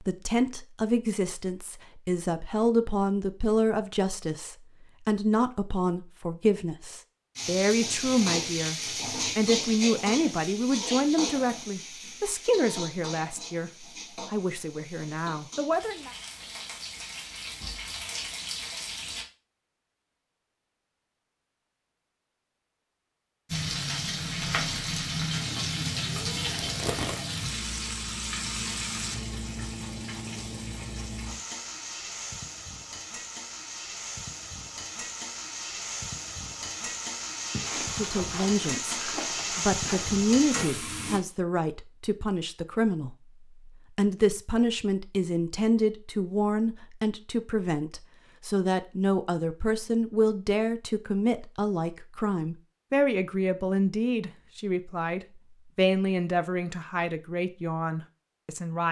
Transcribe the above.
The tent of existence is upheld upon the pillar of justice, and not upon forgiveness. Very true, my dear. And if we knew anybody, we would join them directly. The Skinners were here last year. I wish they were here now. The weather now. To take vengeance, but the community has the right to punish the criminal. And this punishment is intended to warn and to prevent, so that no other person will dare to commit a like crime. Very agreeable indeed, she replied, vainly endeavoring to hide a great yawn.